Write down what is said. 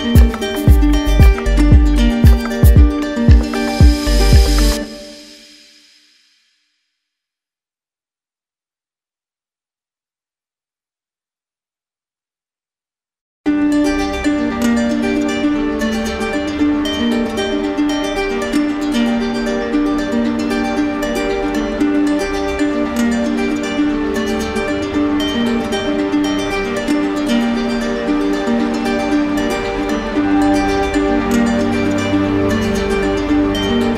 (no speech)